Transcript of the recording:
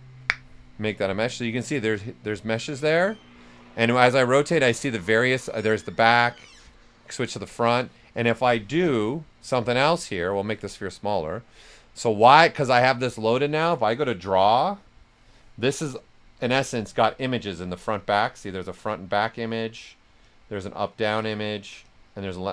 make that a mesh. So you can see there's meshes there. And as I rotate, I see the various, there's the back, switch to the front. And if I do something else here, we'll make the sphere smaller. So why? Because I have this loaded now. If I go to draw, this is, in essence, got images in the front back. See, there's a front and back image. There's an up-down image. And there's a